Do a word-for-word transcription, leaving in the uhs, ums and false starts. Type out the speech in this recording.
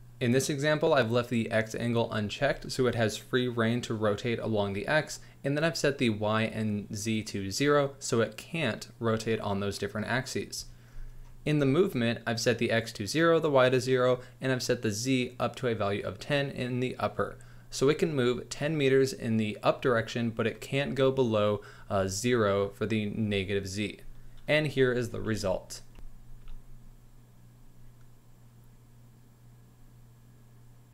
In this example, I've left the X angle unchecked so it has free reign to rotate along the X, and then I've set the Y and Z to zero so it can't rotate on those different axes. In the movement, I've set the X to zero, the Y to zero, and I've set the Z up to a value of ten in the upper. So it can move ten meters in the up direction, but it can't go below uh, zero for the negative Z. And here is the result.